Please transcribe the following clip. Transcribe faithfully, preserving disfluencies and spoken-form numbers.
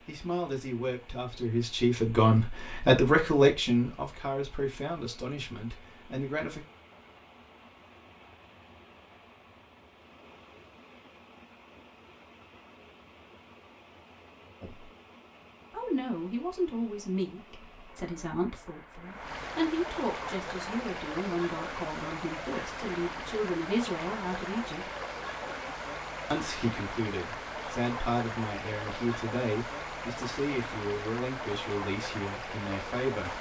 He smiled as he wept after his chief had gone, at the recollection of Kara's profound astonishment and the gratification. Oh no, he wasn't always meek, said his aunt thoughtfully, and he talked just as you were doing when God called on him first to lead the children of Israel out of Egypt. Once, he concluded, sad part of my errand here today is to see if you will relinquish your lease here in their favour.